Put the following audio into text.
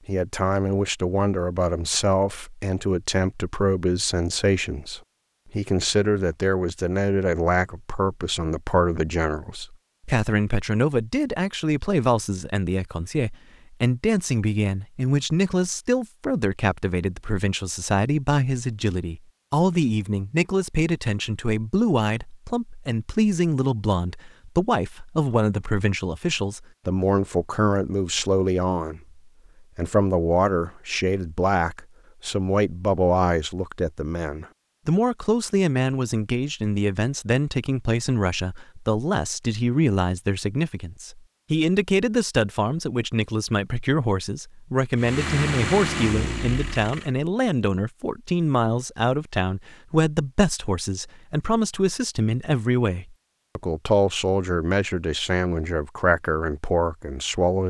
He had time in which to wonder about himself and to attempt to probe his sensations. He considered that there was denoted a lack of purpose on the part of the generals. Catherine Petronova did actually play valses and the Éconcier, and dancing began, in which Nicholas still further captivated the provincial society by his agility. All the evening, Nicholas paid attention to a blue-eyed, plump, and pleasing little blonde, the wife of one of the provincial officials. The mournful current moved slowly on, and from the water, shaded black, some white bubble eyes looked at the men. The more closely a man was engaged in the events then taking place in Russia, the less did he realize their significance. He indicated the stud farms at which Nicholas might procure horses, recommended to him a horse dealer in the town and a landowner 14 miles out of town who had the best horses, and promised to assist him in every way. A tall soldier measured a sandwich of cracker and pork and swallowed